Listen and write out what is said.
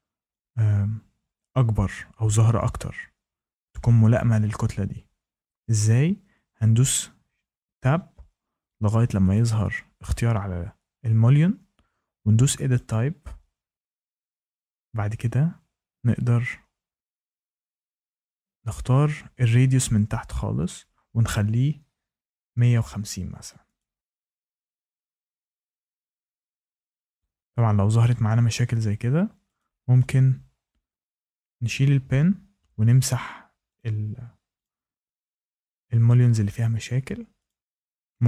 أكبر أو ظاهرة أكتر تكون ملائمة للكتلة دي. إزاي؟ هندوس تاب لغاية لما يظهر اختيار على الموليون وندوس edit type. بعد كده نقدر نختار الراديوس من تحت خالص ونخليه 150 مثلا. طبعا لو ظهرت معانا مشاكل زي كده ممكن نشيل البن ونمسح الموليونز اللي فيها مشاكل.